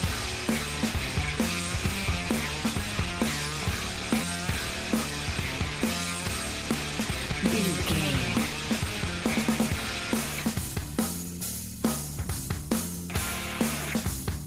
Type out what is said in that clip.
(no speech)